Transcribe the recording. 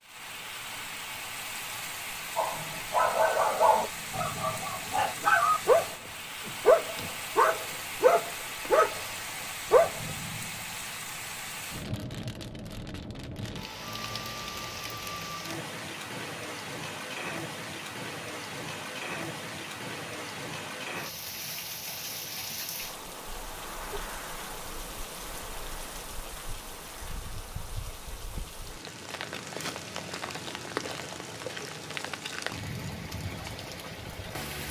(no speech)